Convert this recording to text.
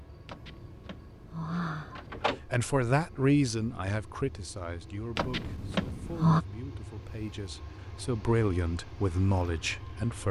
And for that reason, I have criticized your book, so full of beautiful pages, so brilliant with knowledge and